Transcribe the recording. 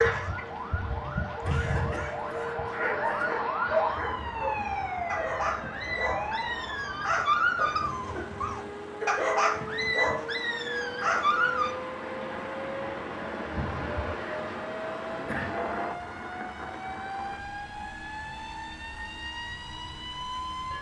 (no speech)